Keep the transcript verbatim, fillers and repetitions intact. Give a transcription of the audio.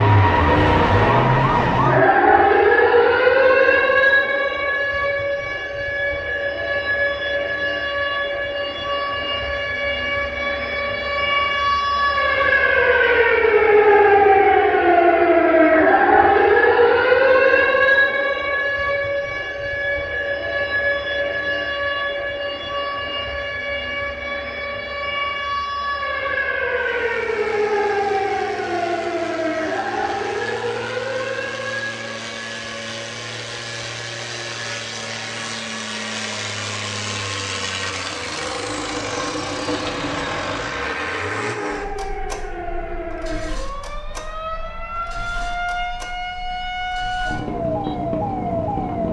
(no speech)